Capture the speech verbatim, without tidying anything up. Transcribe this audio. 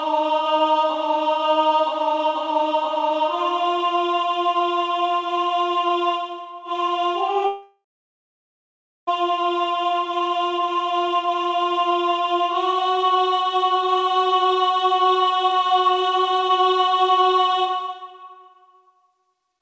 (no speech)